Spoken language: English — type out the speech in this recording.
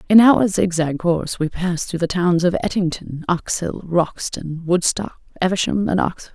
In our zigzag course we passed through the towns of Ettington, Oxhill, Roxton, Woodstock, Evesham, and Oxford.